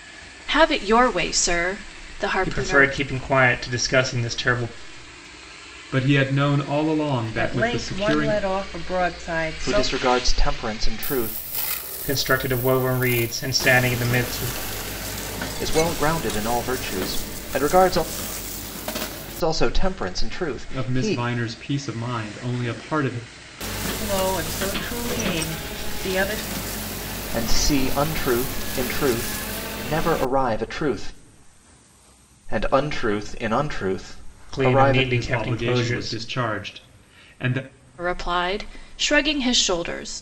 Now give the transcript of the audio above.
Have it your way, sir, the harpooner. He preferred keeping quiet to discussing this terrible... But he had known all along that with the securing... one let off a broadside... Who disregards temperance and truth. Constructed of woven reeds and standing in the midst of... is well grounded in all virtues, and regards also temperance and truth. Of Miss Viner's peace of mind, only a part of it. Slow and so truly aimed, the other... And see untruth in truth, never arrive at truth. And untruth in untruth, arrive at his obligation was discharged. And replied, shrugging his shoulders.